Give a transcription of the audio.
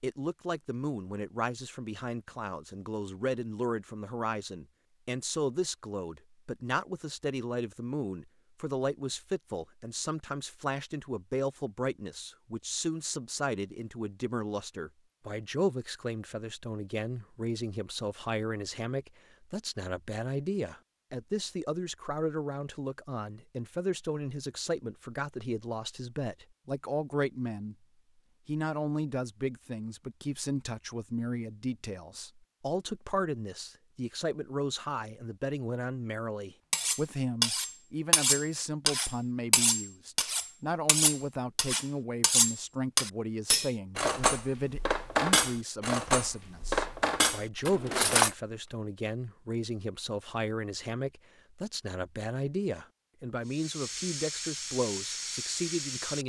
It looked like the moon when it rises from behind clouds and glows red and lurid from the horizon. And so this glowed, but not with the steady light of the moon, for the light was fitful and sometimes flashed into a baleful brightness, which soon subsided into a dimmer luster. "By Jove!" exclaimed Featherstone again, raising himself higher in his hammock. "That's not a bad idea." At this the others crowded around to look on, and Featherstone in his excitement forgot that he had lost his bet. Like all great men, he not only does big things, but keeps in touch with myriad details. All took part in this. The excitement rose high, and the betting went on merrily. With him, even a very simple pun may be used, not only without taking away from the strength of what he is saying, but with a vivid increase of impressiveness. "By Jove!" exclaimed Featherstone again, raising himself higher in his hammock. "That's not a bad idea." And by means of a few dexterous blows, succeeded in cutting